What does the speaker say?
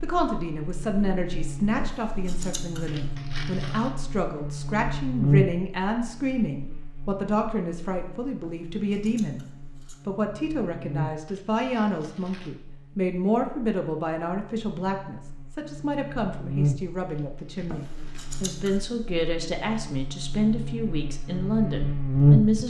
The contadina with sudden energy snatched off the encircling linen, when out struggled, scratching, grinning, and screaming, what the doctor in his fright fully believed to be a demon, but what Tito recognized as Vaiano's monkey, made more formidable by an artificial blackness, such as might have come from a hasty rubbing up the chimney. Has been so good as to ask me to spend a few weeks in London, and Mrs.